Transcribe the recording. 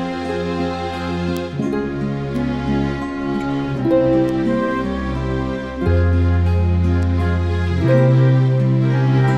(no speech)